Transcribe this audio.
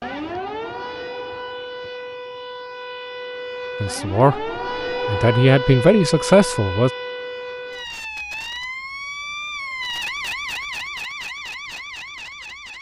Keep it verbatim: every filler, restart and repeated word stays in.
and swore that he had been very successful. Was